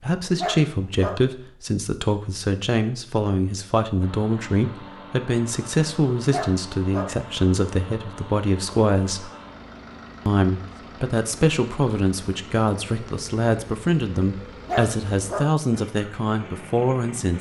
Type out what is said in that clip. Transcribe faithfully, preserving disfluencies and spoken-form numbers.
Perhaps his chief objective, since the talk with Sir James following his fight in the dormitory, had been successful resistance to the exactions of the head of the body of squires. Time, but that special providence which guards reckless lads befriended them, as it has thousands of their kind before and since.